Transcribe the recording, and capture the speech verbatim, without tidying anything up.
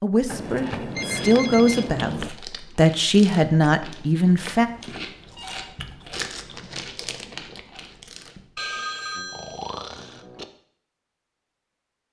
A whisper still goes about that she had not even fat.